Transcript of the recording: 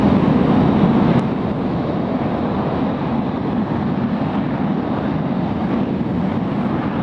(no speech)